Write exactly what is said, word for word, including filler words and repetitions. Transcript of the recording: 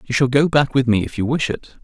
You shall go back with me if you wish it.